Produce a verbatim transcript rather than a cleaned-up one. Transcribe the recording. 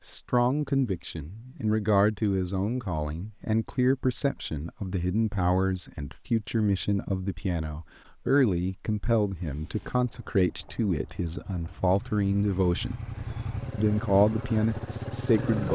strong conviction in regard to his own calling, and clear perception of the hidden powers and future mission of the piano early compelled him to consecrate to it his unfaltering devotion. Been called the pianist's sacred book.